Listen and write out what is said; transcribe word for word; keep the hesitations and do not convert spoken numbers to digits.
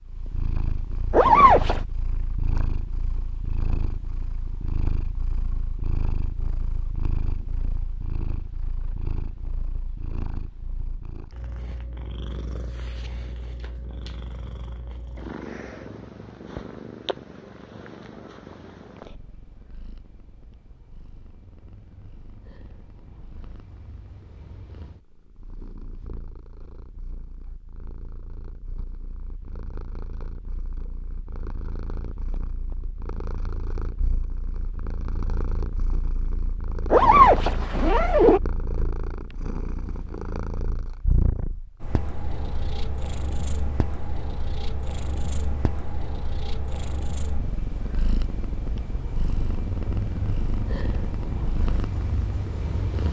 (no speech)